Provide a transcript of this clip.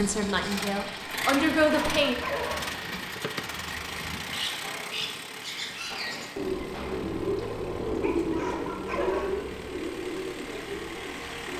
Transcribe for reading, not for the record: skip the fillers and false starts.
Sir Nightingale, undergo the pain.